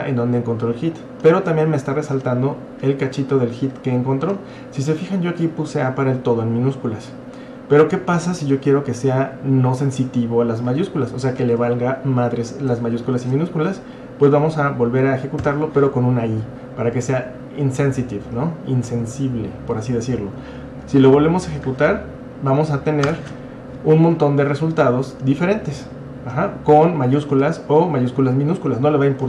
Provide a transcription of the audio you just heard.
en donde encontró el hit, pero también me está resaltando el cachito del hit que encontró. Si se fijan, yo aquí puse A para el todo en minúsculas. Pero ¿qué pasa si yo quiero que sea no sensitivo a las mayúsculas? O sea, que le valga madres las mayúsculas y minúsculas. Pues vamos a volver a ejecutarlo, pero con una I, para que sea insensitive, ¿no? Insensible, por así decirlo. Si lo volvemos a ejecutar, vamos a tener un montón de resultados diferentes. Con mayúsculas o mayúsculas minúsculas, no le va a importar.